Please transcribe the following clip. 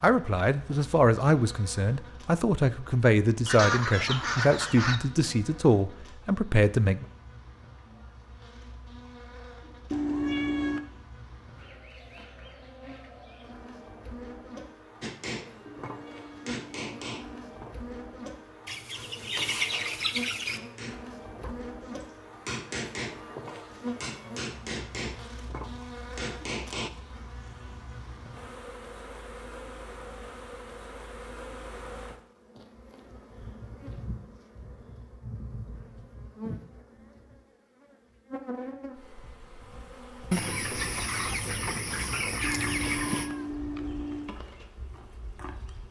I replied that as far as I was concerned, I thought I could convey the desired impression without stooping to deceit at all, and prepared to make